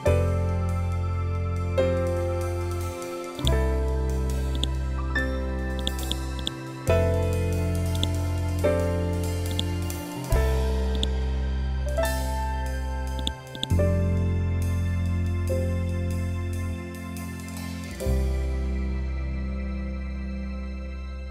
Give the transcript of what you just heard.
(no speech)